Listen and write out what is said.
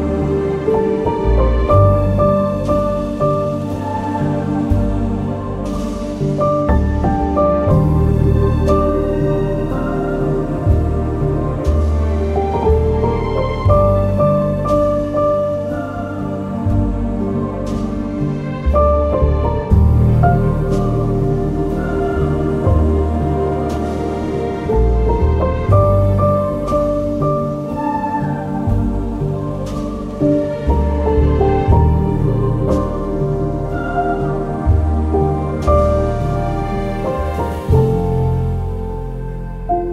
(no speech)